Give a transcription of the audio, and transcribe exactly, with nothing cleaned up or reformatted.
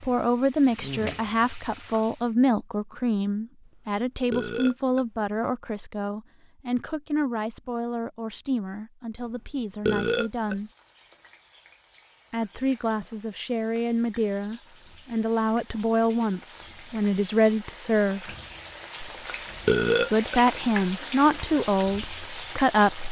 Pour over the mixture a half cupful of milk or cream, add a tablespoonful of butter or crisco, and cook in a rice boiler or steamer until the peas are nicely done. Add three glasses of sherry and Madeira and allow it to boil once, when it is ready to serve. Good fat hen, not too old, cut up